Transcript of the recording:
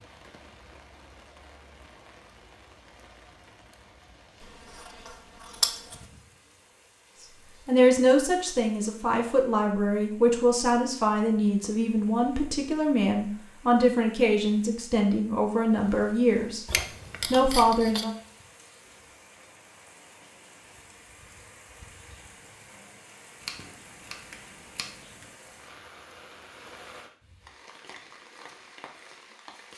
And there is no such thing as a 5-foot library which will satisfy the needs of even one particular man on different occasions extending over a number of years. No father and mother.